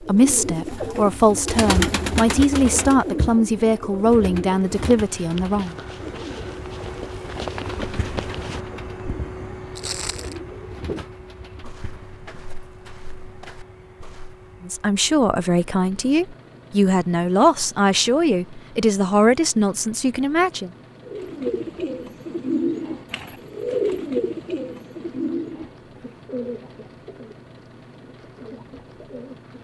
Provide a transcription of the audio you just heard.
A misstep, or a false turn, might easily start the clumsy vehicle rolling down the declivity on the right. I'm sure are very kind to you. You had no loss, I assure you. It is the horridest nonsense you can imagine.